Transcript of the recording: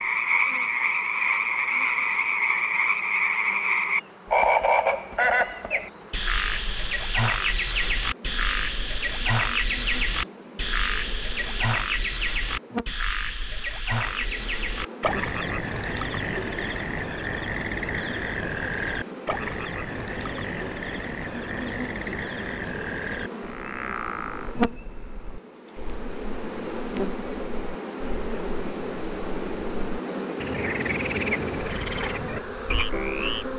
(no speech)